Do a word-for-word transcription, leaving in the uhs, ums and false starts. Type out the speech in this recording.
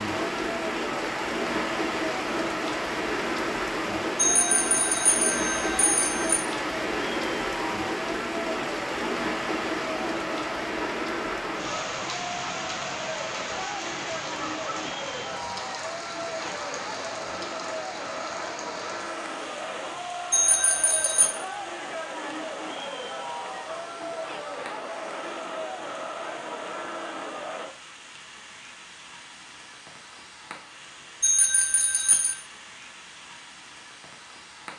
(no speech)